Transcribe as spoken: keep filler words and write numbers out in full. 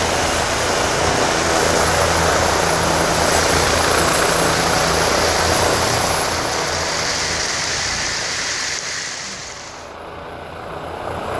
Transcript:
(no speech)